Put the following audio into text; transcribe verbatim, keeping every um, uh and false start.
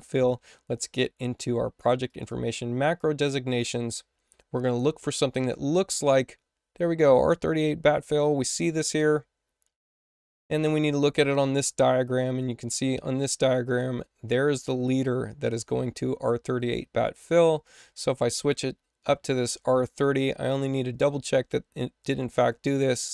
fill. Let's get into our project information macro designations. We're going to look for something that looks like, there we go, R thirty-eight backfill. We see this here. And then we need to look at it on this diagram, and you can see on this diagram, there is the leader that is going to R thirty-eight backfill. So if I switch it up to this R thirty, I only need to double check that it did in fact do this.